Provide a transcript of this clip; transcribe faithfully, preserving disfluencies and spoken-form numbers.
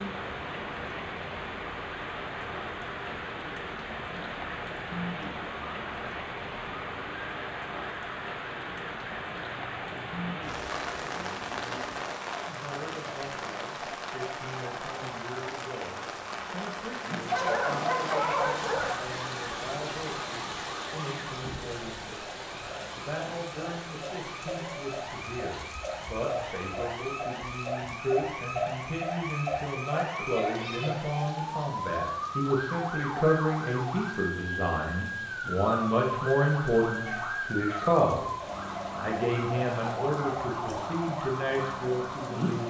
Battle during the sixteenth was severe, but favorable to the Union troops and continued until night closed in upon the combat. He was simply covering a deeper design, one much more important to his cause. I gave him an order to proceed to Nashville to the Louisiana